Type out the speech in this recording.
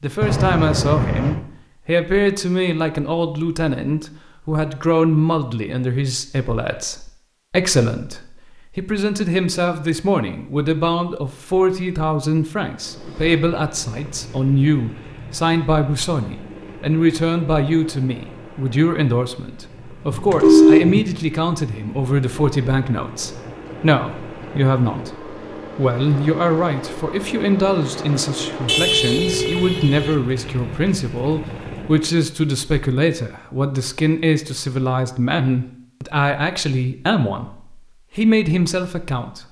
The first time I saw him, he appeared to me like an old lieutenant who had grown mildly under his epaulets. Excellent. He presented himself this morning with a bond of 40,000 francs, payable at sight on you, signed by Busoni, and returned by you to me, with your endorsement. Of course, I immediately counted him over the 40 banknotes. No, you have not. Well, you are right, for if you indulged in such reflections, you would never risk your principle, which is to the speculator what the skin is to civilized men. But I actually am one. He made himself a count,